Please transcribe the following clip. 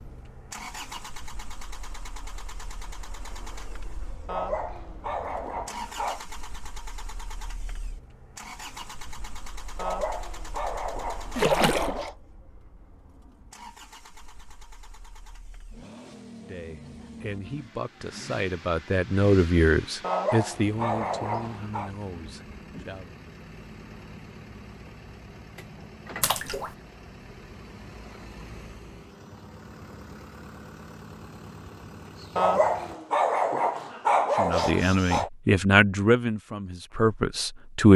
And he bucked a sight about that note of yours. It's the only tune he knows. Shout. Of the enemy, if not driven from his purpose to